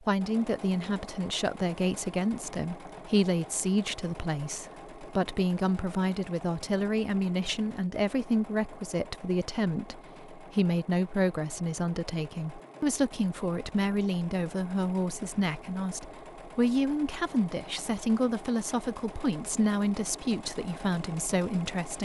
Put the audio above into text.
Finding that the inhabitants shut their gates against him, he laid siege to the place, but being unprovided with artillery, ammunition, and everything requisite for the attempt, he made no progress in his undertaking. He was looking for it, Mary leaned over her horse's neck and asked, "Were you and Cavendish setting all the philosophical points now in dispute that you found him so interesting?"